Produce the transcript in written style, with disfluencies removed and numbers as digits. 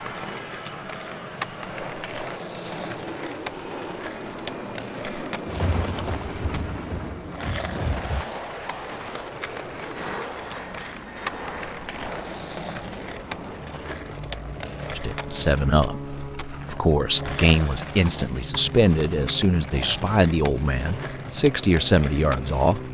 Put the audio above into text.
7-Up. Of course, the game was instantly suspended as soon as they spied the old man 60 or 70 yards off,